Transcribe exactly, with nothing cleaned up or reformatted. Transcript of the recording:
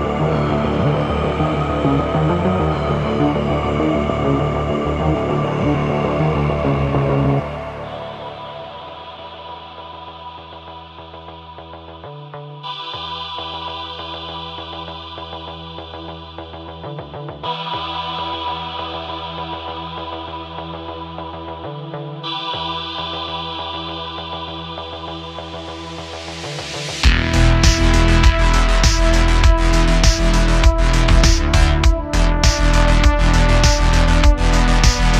(no speech)